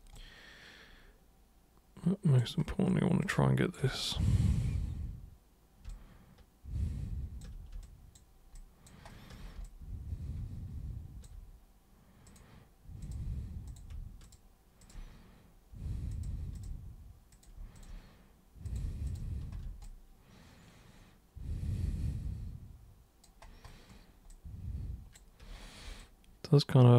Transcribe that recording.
But most importantly, I want to try and get this. Does kind